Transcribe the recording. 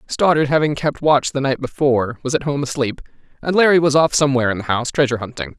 Stoddard, having kept watch the night before, was at home asleep, and Larry was off somewhere in the house treasure hunting.